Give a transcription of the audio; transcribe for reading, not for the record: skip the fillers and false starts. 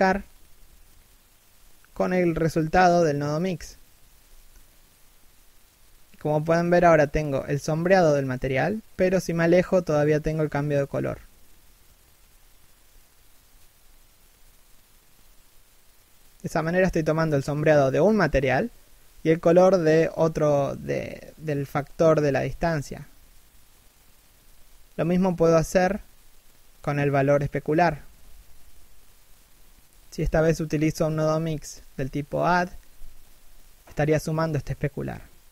conectar con el resultado del nodo mix. Como pueden ver, ahora tengo el sombreado del material, pero si me alejo todavía tengo el cambio de color. De esa manera estoy tomando el sombreado de un material y el color de otro del factor de la distancia. Lo mismo puedo hacer con el valor especular. Si esta vez utilizo un nodo mix del tipo add, estaría sumando este especular.